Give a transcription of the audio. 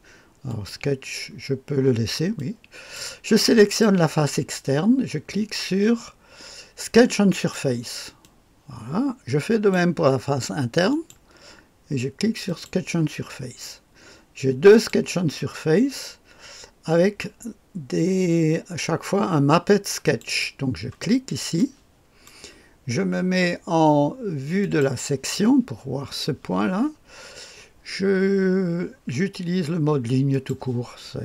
Alors Sketch, je peux le laisser, oui. Je sélectionne la face externe, je clique sur Sketch on Surface. Voilà. Je fais de même pour la face interne et je clique sur Sketch on Surface. J'ai deux Sketch on Surface avec à chaque fois un Mapped Sketch. Donc je clique ici, je me mets en vue de la section pour voir ce point-là. J'utilise le mode ligne tout court.